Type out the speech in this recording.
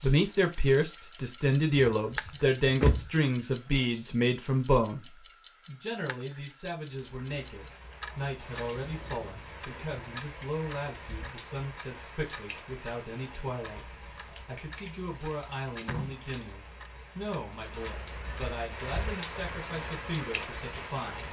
Beneath their pierced, distended earlobes, there dangled strings of beads made from bone. Generally, these savages were naked. Night had already fallen, because in this low latitude the sun sets quickly, without any twilight. I could see Gueboroa Island only dimly. No, my boy, but I'd gladly have sacrificed a finger for such a find.